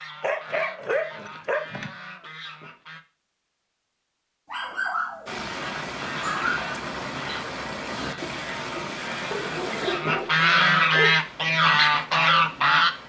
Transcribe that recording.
(no speech)